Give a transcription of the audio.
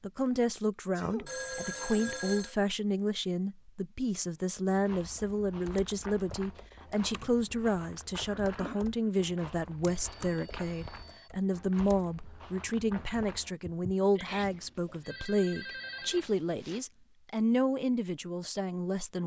The Comtesse looked round at the quaint old-fashioned English inn, the peace of this land of civil and religious liberty, and she closed her eyes to shut out the haunting vision of that west barricade, and of the mob retreating panic-stricken when the old hag spoke of the plague. Chiefly ladies, and no individual sang less than